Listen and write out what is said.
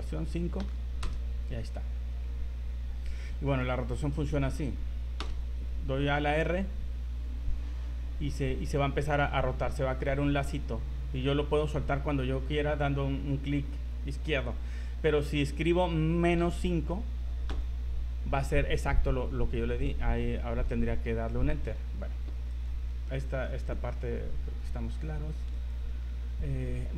opción 5 y ahí está. Y bueno, la rotación funciona así: doy a la R y se va a empezar a rotar, se va a crear un lacito y yo lo puedo soltar cuando yo quiera dando un clic izquierdo. Pero si escribo -5 va a ser exacto lo que yo le di. Ahí ahora tendría que darle un enter. Bueno, esta parte estamos claros.